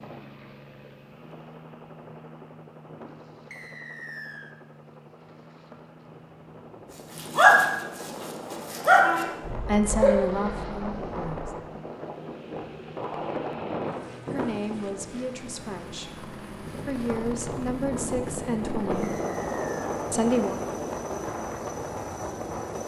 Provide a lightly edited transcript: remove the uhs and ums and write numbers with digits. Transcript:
And suddenly laughing. Her name was Beatrice French. Her years numbered 6 and 20. Sunday morning.